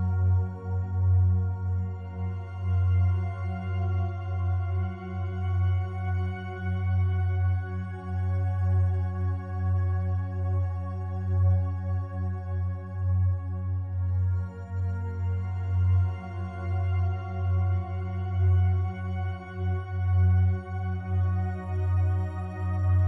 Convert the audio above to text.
(no speech)